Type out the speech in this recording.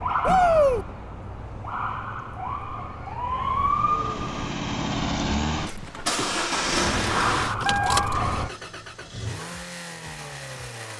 Woo!